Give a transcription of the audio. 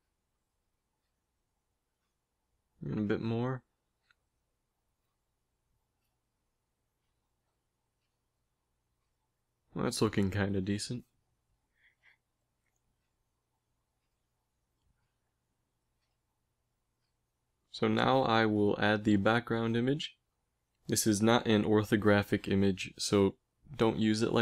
And a bit more. Well, that's looking kind of decent. So now I will add the background image. This is not an orthographic image, so don't use it like